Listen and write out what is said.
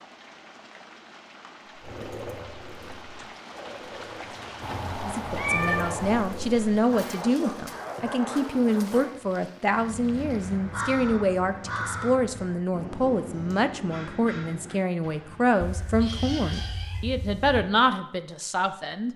Easy puts in the house now. She doesn't know what to do with them. I can keep you in work for 1,000 years, and scaring away Arctic explorers from the North Pole is much more important than scaring away crows from corn. It had better not have been to Southend.